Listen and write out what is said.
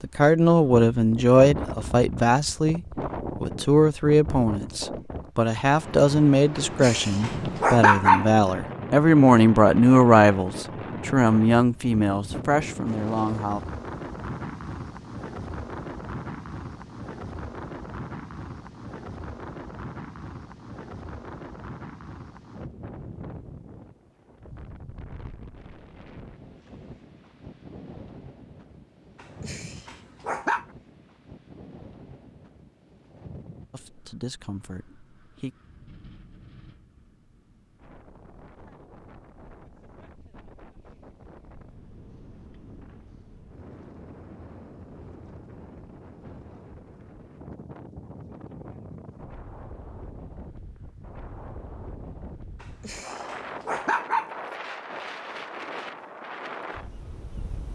The Cardinal would have enjoyed a fight vastly with 2 or 3 opponents, but a half-dozen made discretion better than valor. Every morning brought new arrivals, trim young females fresh from their long holiday. To discomfort.